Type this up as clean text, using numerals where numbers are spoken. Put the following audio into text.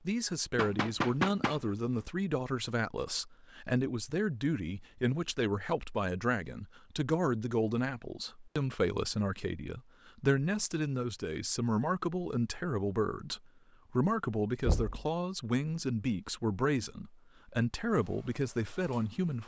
These Hesperides were none other than the 3 daughters of Atlas, and it was their duty, in which they were helped by a dragon, to guard the golden apples. In Omphalos in Arcadia there nested in those days some remarkable and terrible birds. Remarkable because their claws, wings and beaks were brazen, and terrible because they fed on human